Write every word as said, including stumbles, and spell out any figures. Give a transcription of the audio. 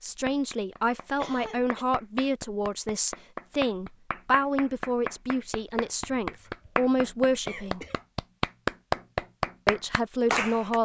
Strangely, I felt my own heart veer towards this thing, bowing before its beauty and its strength, almost worshipping. Which had floated Norhala